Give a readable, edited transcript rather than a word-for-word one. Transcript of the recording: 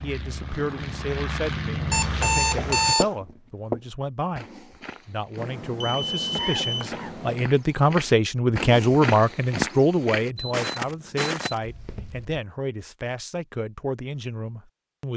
He had disappeared when Sailor said to me, I think that was the fella, the one that just went by. Not wanting to arouse his suspicions, I ended the conversation with a casual remark and then strolled away until I was out of the sailor's sight and then hurried as fast as I could toward the engine room.